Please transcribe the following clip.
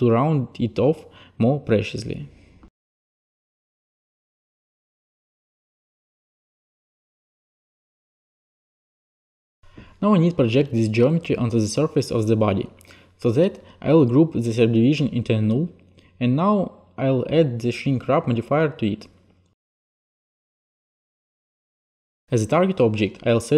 to round it off more precisely. Now I need to project this geometry onto the surface of the body. For that, I'll group the subdivision into a null, and now I'll add the shrink wrap modifier to it. As a target object, I'll set